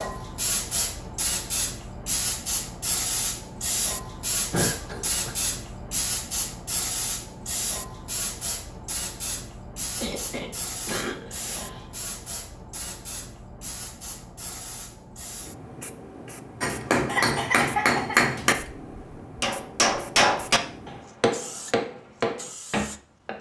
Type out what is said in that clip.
(no speech)